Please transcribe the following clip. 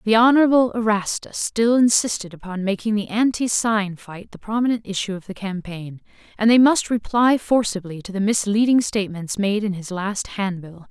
The Honourable Erastus still insisted upon making the anti-sign fight the prominent issue of the campaign, and they must reply forcibly to the misleading statements made in his last handbill,